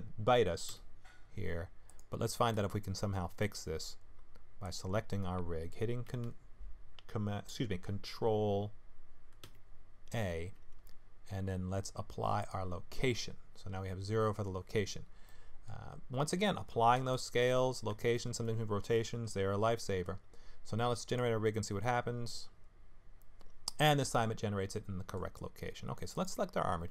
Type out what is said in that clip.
bite us here, but let's find out if we can somehow fix this by selecting our rig, hitting Control A, and then let's apply our location. So now we have 0 for the location. Once again, applying those scales, locations, sometimes with rotations, they're a lifesaver. So now let's generate a rig and see what happens. And this time it generates it in the correct location. Okay, so let's select our armature.